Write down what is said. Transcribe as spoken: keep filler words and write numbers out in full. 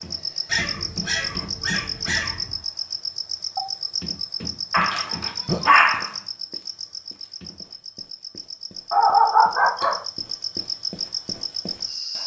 (no speech)